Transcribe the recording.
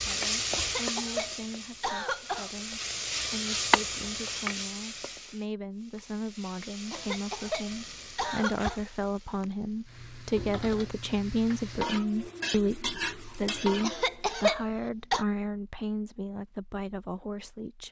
Kevin, when he was claiming to have sex with Kevin and escaped into Cornwall, Mabon, the son of Modron, came up with him, and Arthur fell upon him. Together with the champions of Britain, says he, the hired iron pains me like the bite of a horse-leech.